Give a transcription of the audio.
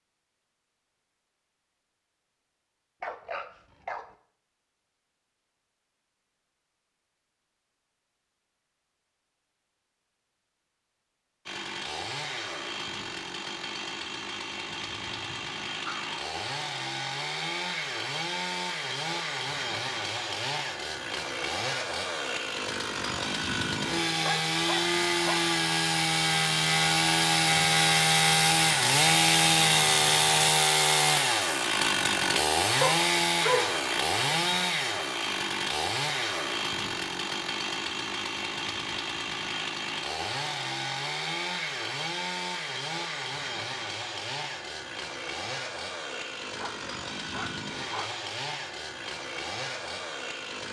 (no speech)